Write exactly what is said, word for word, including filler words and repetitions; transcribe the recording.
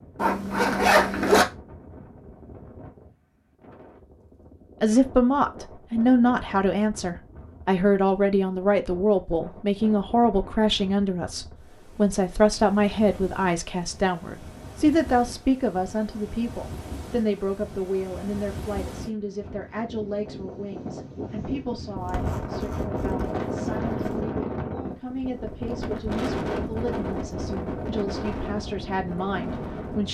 As if bemocked, I know not how to answer. I heard already on the right the whirlpool, making a horrible crashing under us, whence I thrust out my head with eyes cast downward. See that thou speak of us unto the people. Then they broke up the wheel, and in their flight it seemed as if their agile legs were wings. And people saw I, circling about them, silent and leaping, coming at the pace which in this world the living must assume, much as you pastors had in mind, when